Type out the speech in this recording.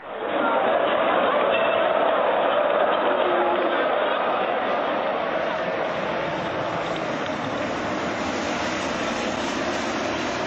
(no speech)